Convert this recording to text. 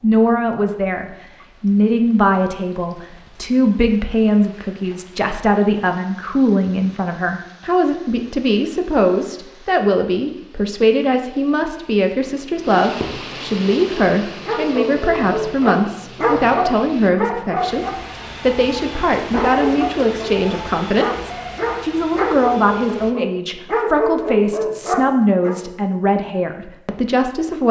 Nora was there, knitting by a table, 2 big pans of cookies just out of the oven cooling in front of her. "How is it to be supposed that Willoughby, persuaded as he must be of your sister's love, should leave her, and leave her perhaps for months, without telling her of his affection? That they should part without a mutual exchange of confidence?" She was a little girl about his own age, freckled-faced, snub-nosed, and red-haired. The justice of